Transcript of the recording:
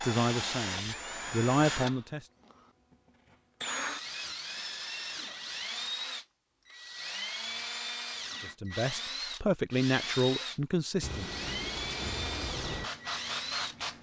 as I was saying, rely upon the test. And best, perfectly natural and consistent.